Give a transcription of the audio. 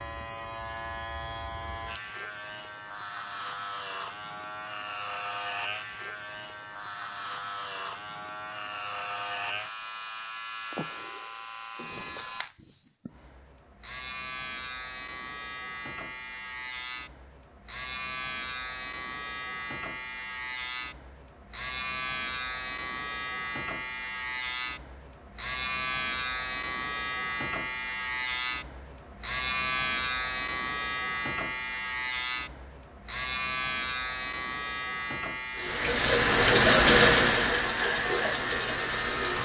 (no speech)